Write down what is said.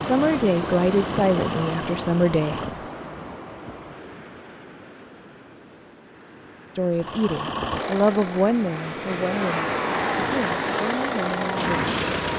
Summer day glided silently after summer day. Story of eating, the love of one man for one woman.